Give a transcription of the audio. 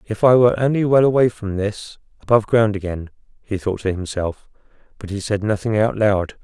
If I were only well away from this, above ground again, he thought to himself, but he said nothing out loud.